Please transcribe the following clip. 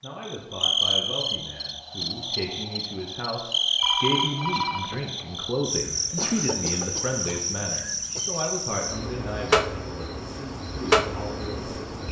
Now I was bought by a wealthy man who, taking me to his house, gave me meat and drink and clothing, and treated me in the friendliest manner. So I was heartened, and I went forth to seek food all over the place.